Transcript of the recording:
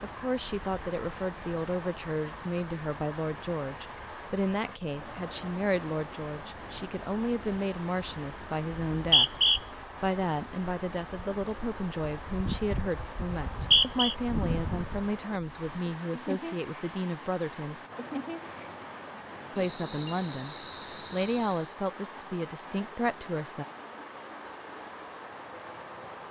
Of course she thought that it referred to the old overtures made to her by Lord George; but in that case, had she married Lord George, she could only have been made a marchioness by his own death. By that, and by the death of the little Popenjoy of whom she had heard so much. Of my family as on friendly terms with me who associate with the Dean of Brotherton, place up in London. Lady Alice felt this to be a distinct threat to herself.